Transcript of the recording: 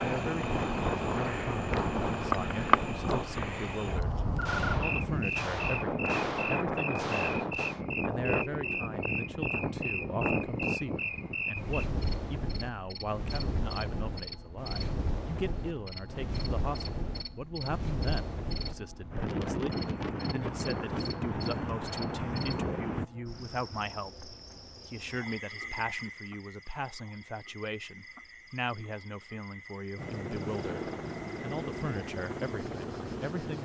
very uncomfortable to Sonia, who still seemed bewildered. All the furniture, everything is theirs, and they are very kind, and the children, too, often come to see them. And what, even now, while Katerina Ivanovna is alive, you get ill and are taken to the hospital. What will happen then? He insisted piteously. Then he said that he would do his utmost to obtain an interview with you without my help. He assured me that his passion for you was a passing infatuation. Now he has no feeling for you, bewildered. And all the furniture, everything